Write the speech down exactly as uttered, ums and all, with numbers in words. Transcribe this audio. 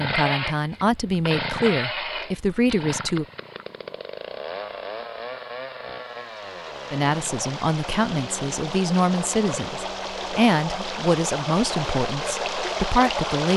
Karantan ought to be made clear if the reader is too fanaticism on the countenances of these Norman citizens, and, what is of most importance, the part that the late